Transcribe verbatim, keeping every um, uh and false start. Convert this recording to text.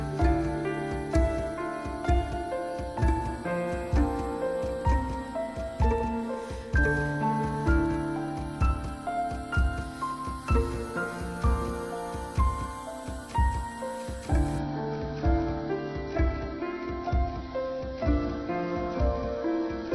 (no speech)